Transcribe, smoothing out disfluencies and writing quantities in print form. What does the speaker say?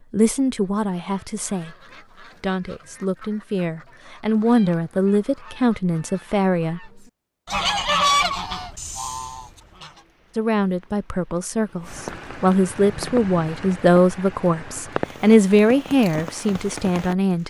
Listen to what I have to say." Dantes looked in fear and wonder at the livid countenance of Faria, surrounded by purple circles, while his lips were white as those of a corpse, and his very hair seemed to stand on end.